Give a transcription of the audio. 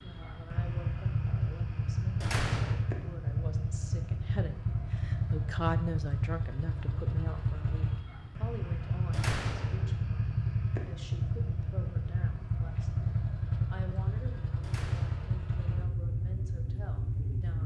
When I woke up, I left this morning. Lord, I wasn't sick and had it. Oh, God knows I drank enough to put me out for a week. Holly went on to speech because she couldn't throw her down last night. I wanted her down, so I moved to the Railroad Men's Hotel down